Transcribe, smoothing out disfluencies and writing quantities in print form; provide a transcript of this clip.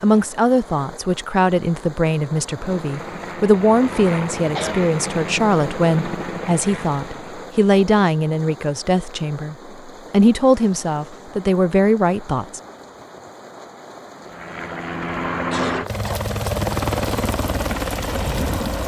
Amongst other thoughts which crowded into the brain of Mr. Povey were the warm feelings he had experienced toward Charlotte when, as he thought, he lay dying in Enrico's death chamber, and he told himself that they were very right thoughts.